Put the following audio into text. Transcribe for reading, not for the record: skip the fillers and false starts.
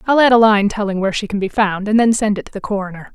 I'll add a line telling where she can be found and then send it to the coroner.